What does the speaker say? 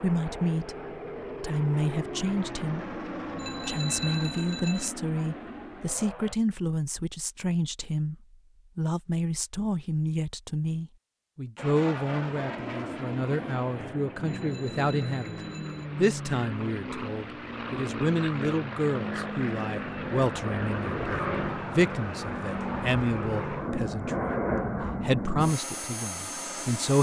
we might meet. Time may have changed him. Chance may reveal the mystery, the secret influence which estranged him. Love may restore him yet to me. We drove on rapidly for another hour through a country without inhabitants. This time, we are told, it is women and little girls who lie weltering in their blood, victims of that amiable peasantry. Had promised it to them, and so